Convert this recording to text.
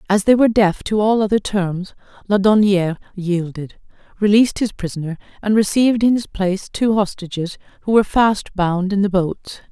As they were deaf to all other terms, Laudonnière yielded, released his prisoner, and received in his place 2 hostages who were fast bound in the boats.